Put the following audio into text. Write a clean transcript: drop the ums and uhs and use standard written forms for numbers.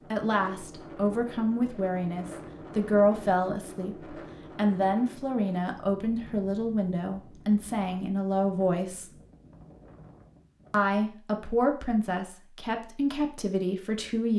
At last, overcome with weariness, the girl fell asleep, and then Florina opened her little window and sang in a low voice, "I, a poor princess, kept in captivity for 2